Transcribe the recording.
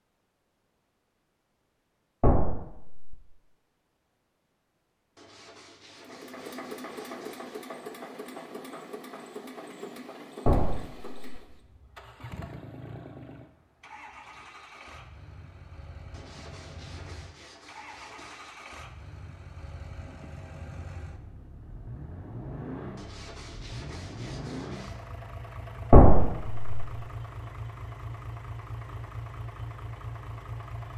(no speech)